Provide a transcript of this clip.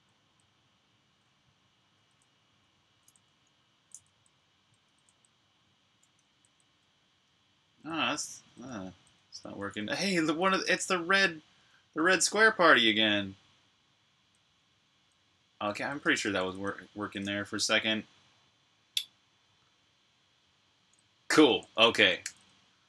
It's not working. Hey, it's the red square party again. Okay, I'm pretty sure that was working there for a second. Cool. Okay.